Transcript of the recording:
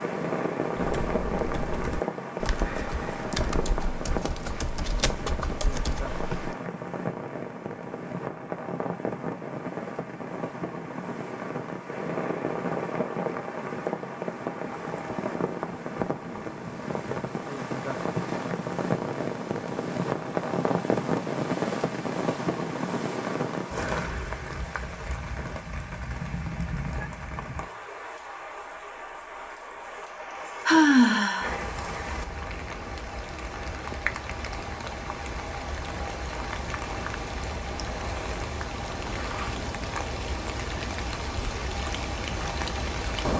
(no speech)